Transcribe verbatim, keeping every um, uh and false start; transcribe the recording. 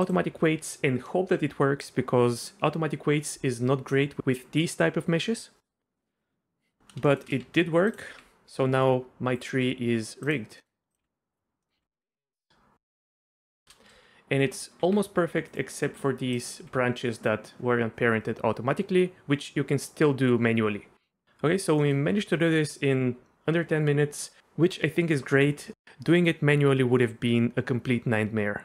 automatic weights and hope that it works, because automatic weights is not great with these type of meshes. But it did work, so now my tree is rigged. And it's almost perfect except for these branches that were unparented automatically, which you can still do manually. Okay, so we managed to do this in under ten minutes, which I think is great. Doing it manually would have been a complete nightmare.